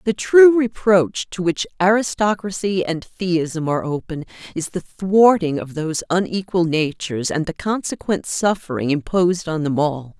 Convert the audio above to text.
The true reproach to which aristocracy and theism are open is the thwarting of those unequal natures and the consequent suffering imposed on them all.